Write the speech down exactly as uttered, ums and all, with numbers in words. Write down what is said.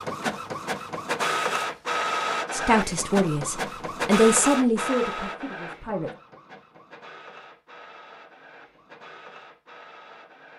Stoutest warriors, and they suddenly saw the perfidious pirate.